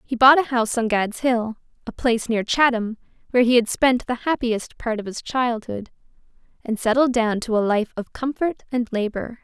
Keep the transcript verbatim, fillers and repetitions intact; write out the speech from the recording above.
He bought a house on Gad's Hill, a place near Chatham, where he had spent the happiest part of his childhood, and settled down to a life of comfort and labor.